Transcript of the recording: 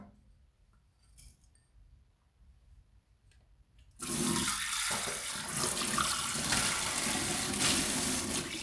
(no speech)